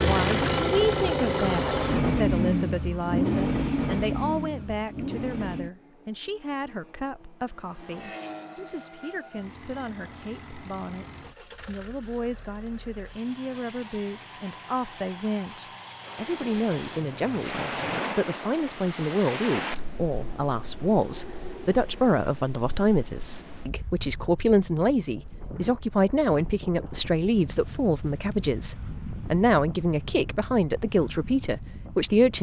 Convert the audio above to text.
"Why didn't we think of that?" said Elizabeth Eliza, and they all went back to their mother, and she had her cup of coffee. Mrs. Peterkins put on her cape bonnet, and the little boys got into their India rubber boots, and off they went. Everybody knows in a general way that the finest place in the world is, or alas was, the Dutch borough of Vondervotteimittis, which is corpulent and lazy, is occupied now in picking up the stray leaves that fall from the cabbages, and now in giving a kick behind at the gilt repeater, which the urchins